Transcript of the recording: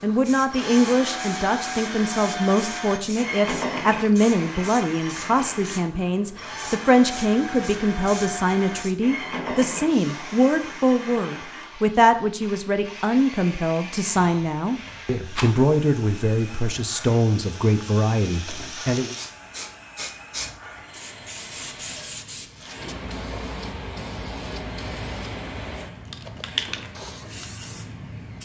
And would not the English and Dutch think themselves most fortunate if, after many bloody and costly campaigns, the French king could be compelled to sign a treaty, the same, word for word, with that which he was ready uncompelled to sign now? Embroidered with very precious stones of great variety, and it was...